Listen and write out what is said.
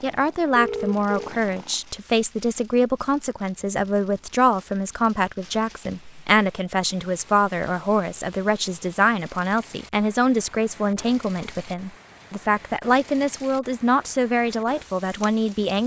Yet Arthur lacked the moral courage to face the disagreeable consequences of a withdrawal from his compact with Jackson, and a confession to his father or Horace of the wretch's design upon Elsie, and his own disgraceful entanglement with him. The fact that life in this world is not so very delightful that one need be angry